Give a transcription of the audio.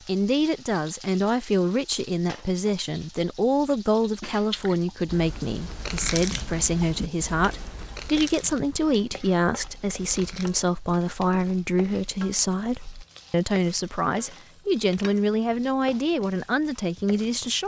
Indeed it does, and I feel richer in that possession than all the gold of California could make me, he said, pressing her to his heart. Did you get something to eat? He asked, as he seated himself by the fire and drew her to his side. In a tone of surprise, you gentlemen really have no idea what an undertaking it is to shop.